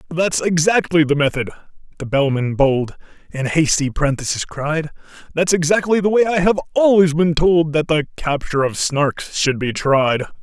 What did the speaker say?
"That's exactly the method," the bellman bold in hasty parenthesis cried. "That's exactly the way I have always been told that the capture of Snarks should be tried."